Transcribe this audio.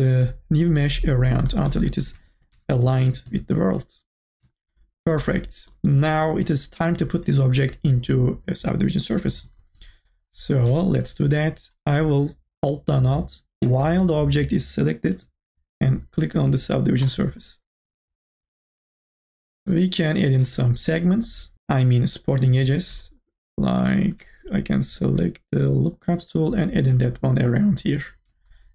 the new mesh around until it is aligned with the world. Perfect. Now it is time to put this object into a subdivision surface. So let's do that. I will Alt down Alt while the object is selected and click on the subdivision surface. We can add in some segments, I mean supporting edges, like I can select the loop cut tool and add in that one around here.